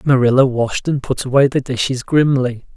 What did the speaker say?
Marilla washed and put away the dishes grimly.